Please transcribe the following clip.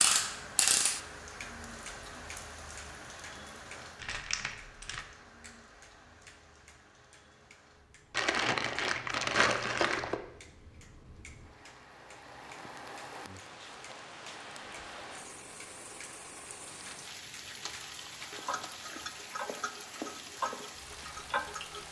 (no speech)